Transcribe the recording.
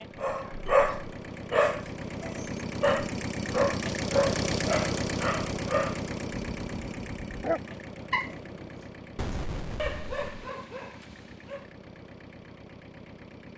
(no speech)